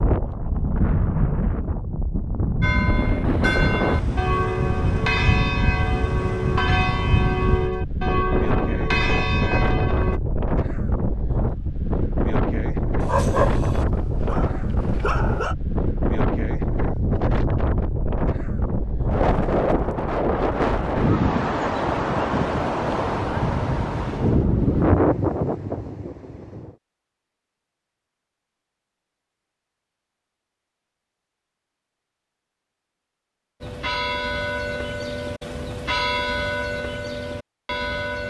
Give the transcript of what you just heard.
(no speech)